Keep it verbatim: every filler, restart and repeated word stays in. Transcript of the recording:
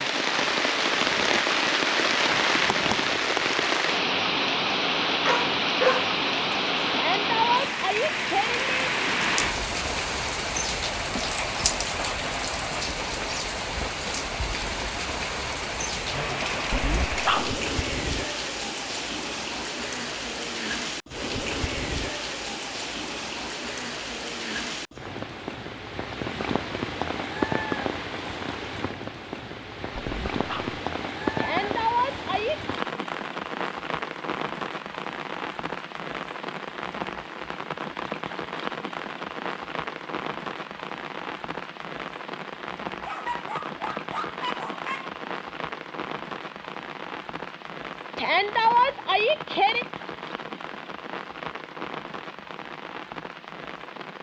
Are you kidding me? ten dollars? Are you kidding?